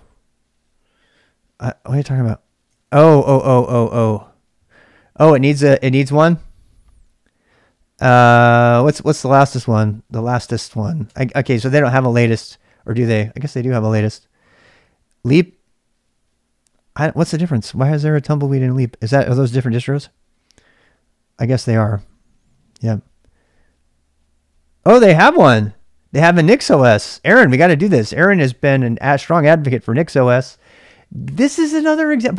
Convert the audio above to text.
What are you talking about? Oh, it needs one. What's the latest one? The latest one. Okay, so they don't have a latest, or do they? I guess they do have a latest. Leap. What's the difference? Why is there a Tumbleweed and Leap? Are those different distros? I guess they are. Yeah. Oh, they have one. They have a NixOS. Aaron, we got to do this. Aaron has been a strong advocate for NixOS. This is another example.